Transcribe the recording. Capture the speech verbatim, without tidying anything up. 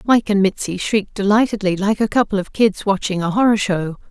Mike and Mitzi shrieked delightedly like a couple of kids watching a horror show.